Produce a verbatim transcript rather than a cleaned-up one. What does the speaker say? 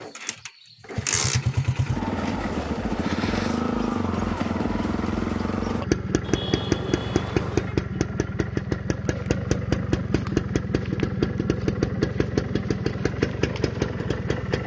(no speech)